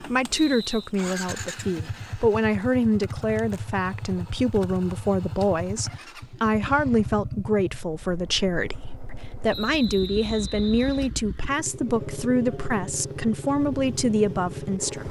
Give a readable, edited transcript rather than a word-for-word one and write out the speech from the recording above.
My tutor took me without the fee, but when I heard him declare the fact in the pupil room before the boys, I hardly felt grateful for the charity. That my duty has been merely to pass the book through the press conformably to the above instructions.